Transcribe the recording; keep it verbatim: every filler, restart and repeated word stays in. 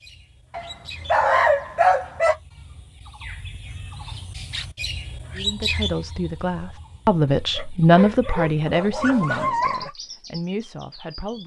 Reading the titles through the glass. Pavlovich, none of the party had ever seen the monastery, and Miusov had probably